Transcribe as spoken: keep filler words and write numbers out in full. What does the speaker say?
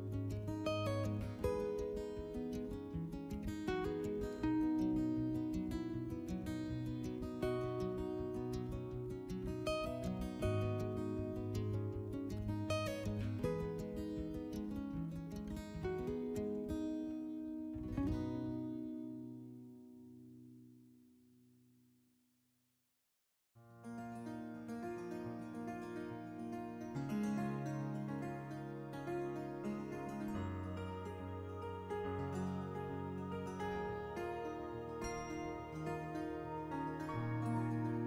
(no speech)